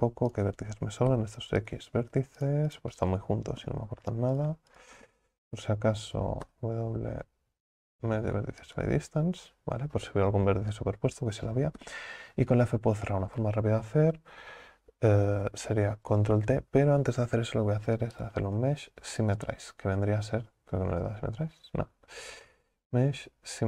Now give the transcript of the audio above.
poco. ¿Qué vértices me sobran? Estos X vértices. Pues están muy juntos y no me aportan nada. Por si acaso, W medio vértices by distance. Vale, por si hubiera algún vértice superpuesto, que se lo había. Y con la F puedo cerrar. Una forma rápida de hacer sería control T. Pero antes de hacer eso, lo que voy a hacer es hacer un mesh symmetrize. Que vendría a ser. Creo que no le da symmetrize. No. Mesh symmetrize.